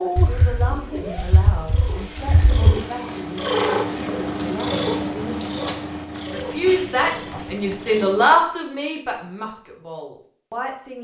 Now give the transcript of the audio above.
With the lamp being allowed, inspect all the batteries and cables in the lamp before installing. Refuse that, and you've seen the last of me but musketballs. White thing